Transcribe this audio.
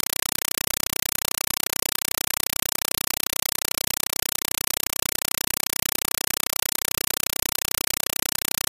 (no speech)